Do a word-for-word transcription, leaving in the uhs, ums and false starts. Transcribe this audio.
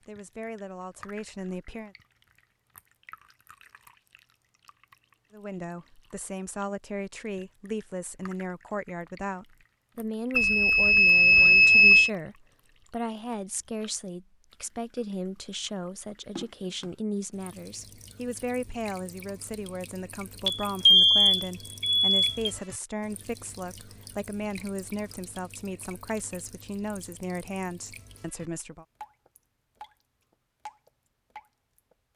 There was very little alteration in the appearance. The window, the same solitary tree, leafless in the narrow courtyard without. The man was no ordinary one, to be sure, but I had scarcely expected him to show such education in these matters. He was very pale as he rode citywards in the comfortable brougham from the Clarendon, and his face had a stern, fixed look, like a man who has nerved himself to meet some crisis which he knows is near at hand, answered Mister Ball.